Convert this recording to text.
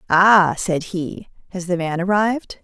"Ah," said he, as the man arrived,